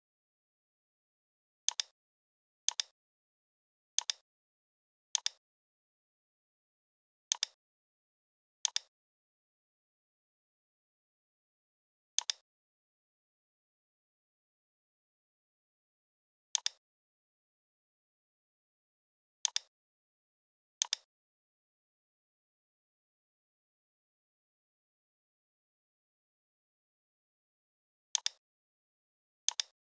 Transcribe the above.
(no speech)